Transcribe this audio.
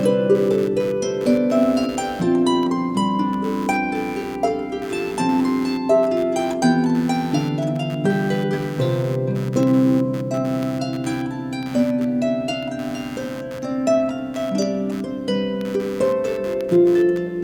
(no speech)